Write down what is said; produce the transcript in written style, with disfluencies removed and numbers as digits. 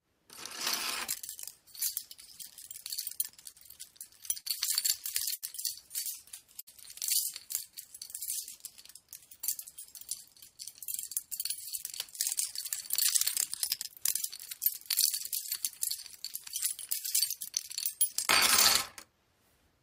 (no speech)